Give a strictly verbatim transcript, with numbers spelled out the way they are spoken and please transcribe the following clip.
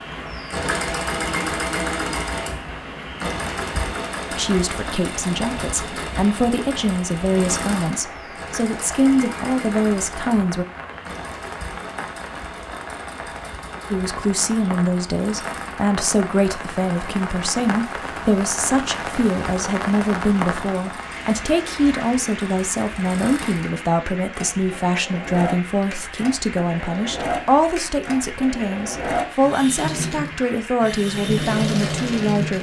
She used for capes and jackets, and for the edgings of various garments, so that skins of all the various kinds were... He was Clusium in those days, and so great the fame of King Porsenna, there was such fear as had never been before. And take heed also to thyself in thine own kingdom, if thou permit this new fashion of driving forth kings to go unpunished. All the statements it contains, full unsatisfactory authorities will be found in the two larger